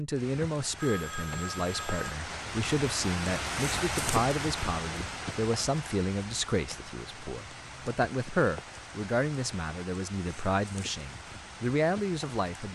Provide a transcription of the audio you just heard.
to the innermost spirit of him and his life's partner, we should have seen that, mixed with the pride of his poverty, there was some feeling of disgrace that he was poor, but that with her, regarding this matter, there was neither pride nor shame. The realities of life had